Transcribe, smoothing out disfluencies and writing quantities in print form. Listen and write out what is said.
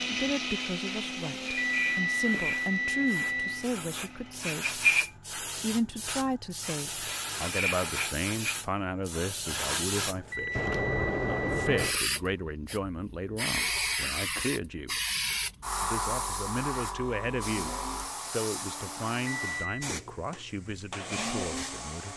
She did it because it was right, and simple and true to say what she could say, even to try to say. I'll get about the same fun out of this as I would if I fished. I'll fish with greater enjoyment later on, when I cleared you. This office a minute or two ahead of you, so it was to find the diamond cross you visited the shore with in order